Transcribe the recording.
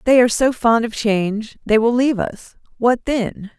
They are so fond of change, they will leave us. What then?